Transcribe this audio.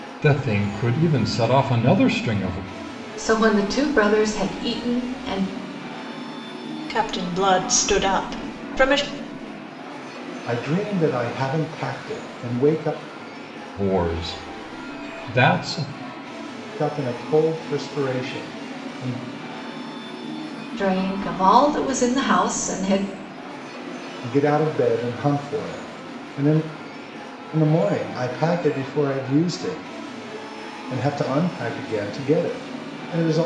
The thing could even set off another string of... So when the two brothers had eaten and... Captain Blood stood up. From it... I dream that I haven't packed it and wake up... Wars. That's... Up in a cold perspiration. Drank of all that was in the house and had... Get out of bed and hunt for it. And then in the morning I pack it before I've used it. And have to unpack again to get it. And it was